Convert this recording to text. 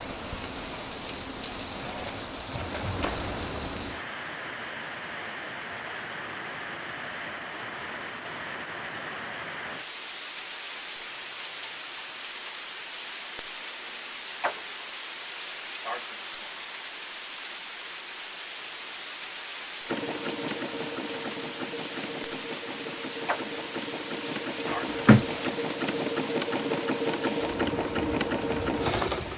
(no speech)